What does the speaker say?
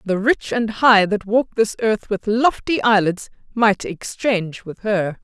the rich and high that walk this earth with lofty eyelids might exchange with her.